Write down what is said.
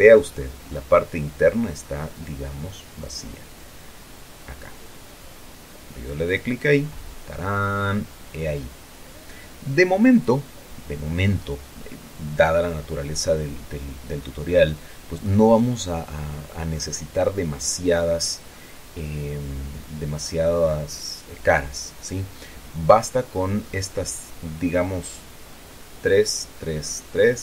Vea usted, la parte interna está, digamos, vacía. Acá. Yo le dé clic ahí. ¡Tarán! He ahí. De momento, dada la naturaleza del tutorial, pues no vamos a necesitar demasiadas caras, ¿sí? Basta con estas, digamos, 3, 3, 3